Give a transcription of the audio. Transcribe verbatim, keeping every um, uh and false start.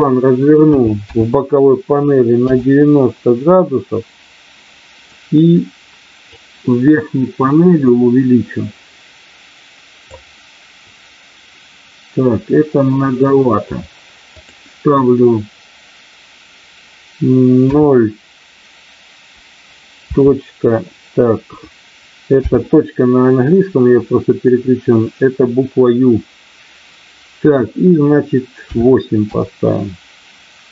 клапан развернул в боковой панели на девяносто градусов и в верхней панели увеличил. Так, это многовато. Ставлю ноль. Точка. Так. Это точка на английском, я просто переключен. Это буква Ю. Так, и значит восемь поставим.